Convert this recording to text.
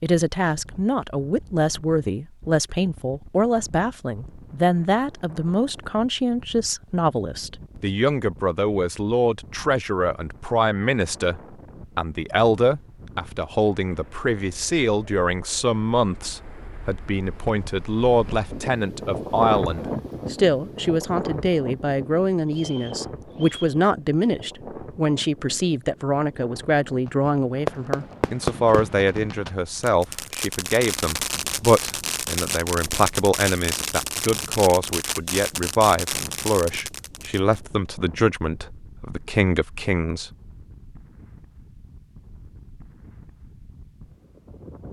It is a task not a whit less worthy, less painful, or less baffling than that of the most conscientious novelist. The younger brother was Lord Treasurer and Prime Minister, and the elder, after holding the Privy Seal during some months, had been appointed Lord Lieutenant of Ireland. Still, she was haunted daily by a growing uneasiness, which was not diminished when she perceived that Veronica was gradually drawing away from her. Insofar as they had injured herself, she forgave them, but in that they were implacable enemies, that good cause which would yet revive and flourish, she left them to the judgment of the King of Kings.